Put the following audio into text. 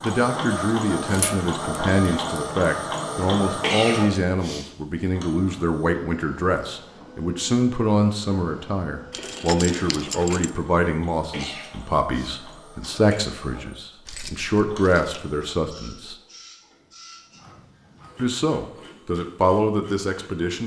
The doctor drew the attention of his companions to the fact that almost all these animals were beginning to lose their white winter dress and would soon put on summer attire, while nature was already providing mosses and poppies and saxifrages and short grass for their sustenance. If so, does it follow that this expedition